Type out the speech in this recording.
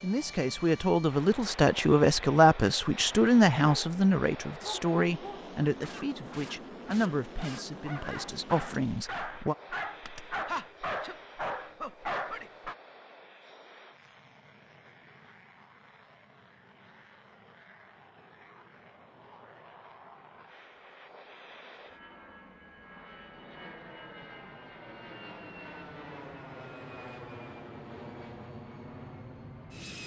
In this case, we are told of a little statue of Aesculapius which stood in the house of the narrator of the story, and at the feet of which a number of pence had been placed as offerings.